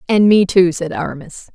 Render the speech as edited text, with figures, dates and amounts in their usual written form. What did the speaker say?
"And me too," said Aramis.